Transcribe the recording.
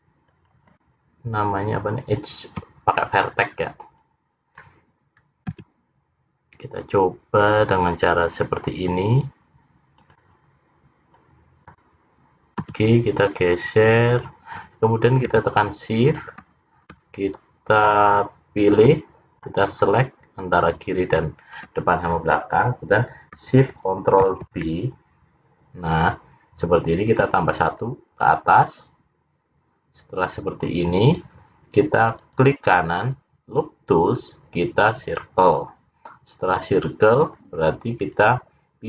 namanya apa nih, edge pakai vertex ya. Kita coba dengan cara seperti ini. Oke, kita geser, kemudian kita tekan shift, kita pilih, kita select antara kiri dan depan sama belakang, kemudian shift Ctrl B. Nah, seperti ini kita tambah satu ke atas. Setelah seperti ini, kita klik kanan, loop tools, kita circle. Setelah circle, berarti kita